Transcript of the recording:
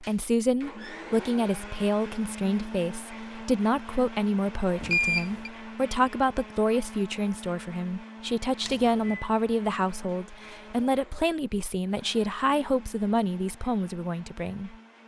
And Susan, looking at his pale, constrained face, did not quote any more poetry to him, or talk about the glorious future in store for him. She touched again on the poverty of the household, and let it plainly be seen that she had high hopes of the money these poems were going to bring.